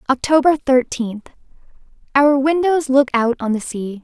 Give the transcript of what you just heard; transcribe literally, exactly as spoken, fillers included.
October thirteenth. Our windows look out on the sea.